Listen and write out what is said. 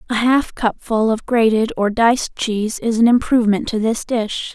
A half cupful of grated or diced cheese is an improvement to this dish.